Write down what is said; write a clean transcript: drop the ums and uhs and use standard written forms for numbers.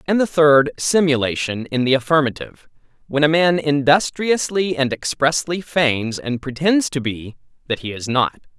And the third, simulation in the affirmative, when a man industriously and expressly feigns and pretends to be that he is not.